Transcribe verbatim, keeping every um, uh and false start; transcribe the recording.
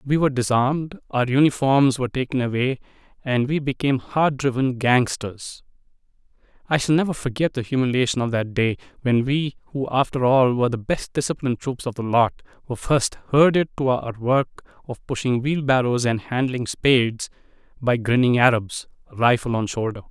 We were disarmed, our uniforms were taken away, and we became hard-driven gangsters. I shall never forget the humiliation of that day when we, who after all were the best disciplined troops of the lot, were first herded to our work of pushing wheelbarrows and handling spades by grinning Arabs, rifle on shoulder.